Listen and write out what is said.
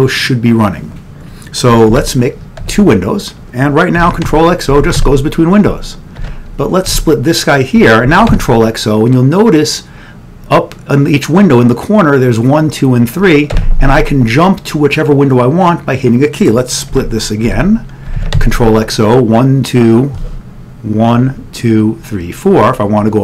should be running. So let's make 2 windows, and right now Control-XO just goes between windows. But let's split this guy here, and now Control-XO, and you'll notice up on each window in the corner there's 1, 2, and 3, and I can jump to whichever window I want by hitting a key. Let's split this again. Control-XO, 1, 2, 1, 2, 3, 4. If I want to go